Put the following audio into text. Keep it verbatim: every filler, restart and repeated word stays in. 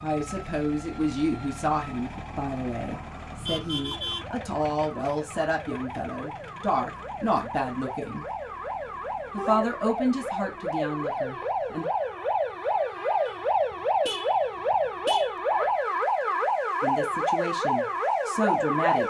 "I suppose it was you who saw him, by the way," said he. "A tall, well-set-up young fellow, dark, not bad-looking." The father opened his heart to the onlooker, and in this situation, so dramatic